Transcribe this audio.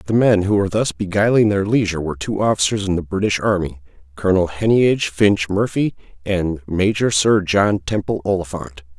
The men who were thus beguiling their leisure were 2 officers in the British Army, Colonel Heneage Finch Murphy and Major Sir John Temple Oliphant.